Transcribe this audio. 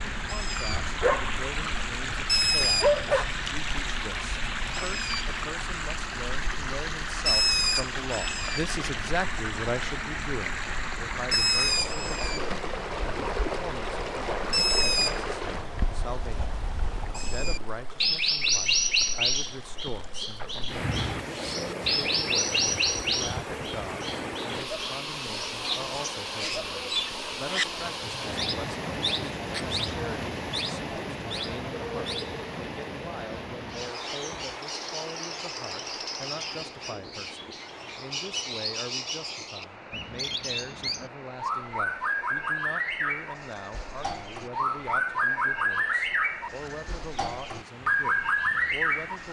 contrast to the building dreams of Scholastic, we teach this. First, a person must learn to know himself from below. This is exactly what I should be doing if I were to succeed at the performance of the work as necessary for salvation. Instead of righteousness and life, I would restore sin and life. If sin is taken away, the wrath of God and his condemnation are also taken away. Let us practice this blessed teaching as charity seeking to gain the heart. They get wild when they are told that this quality of the heart cannot justify a person. In this way are we justified and made heirs of everlasting life. We do not here and now argue whether we ought to do good works, or whether the law is any good, or whether the